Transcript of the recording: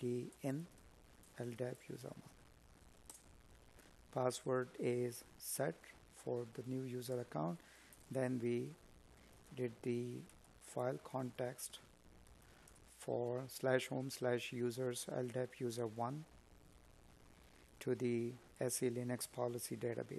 DN LDAP user1. Password is set for the new user account. Then we did the file context for /home/users LDAP user1 to the SE Linux policy database.